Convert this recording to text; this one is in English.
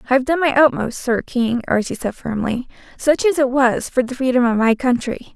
"I've done my utmost, Sir King," Archie said firmly, "such as it was, for the freedom of my country.